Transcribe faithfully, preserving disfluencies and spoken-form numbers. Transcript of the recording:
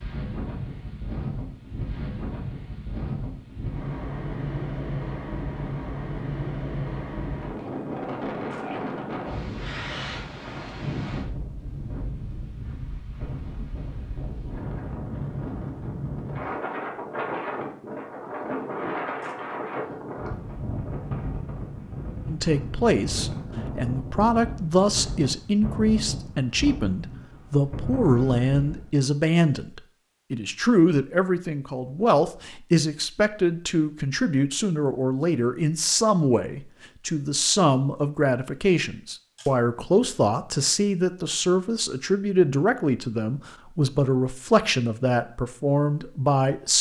Take place, and the product thus is increased and cheapened, the poorer land is abandoned. It is true that everything called wealth is expected to contribute sooner or later in some way to the sum of gratifications. It required close thought to see that the service attributed directly to them was but a reflection of that performed by